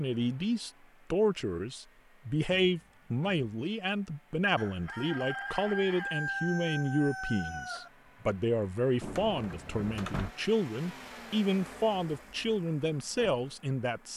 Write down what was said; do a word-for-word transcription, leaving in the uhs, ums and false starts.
Unfortunately, these torturers behave mildly and benevolently like cultivated and humane Europeans. But they are very fond of tormenting children, even fond of children themselves in that